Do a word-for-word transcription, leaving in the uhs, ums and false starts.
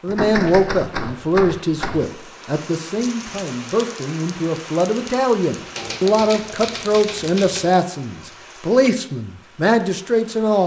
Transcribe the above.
The man woke up and flourished his whip, at the same time bursting into a flood of Italian. A lot of cutthroats and assassins, policemen, magistrates and all.